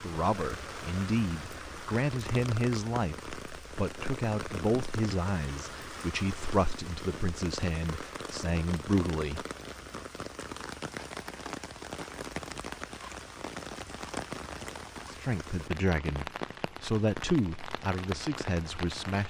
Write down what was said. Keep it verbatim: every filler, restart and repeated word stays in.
The robber, indeed, granted him his life, but took out both his eyes, which he thrust into the prince's hand, saying brutally, strength hit the dragon, so that two out of the six heads were smashed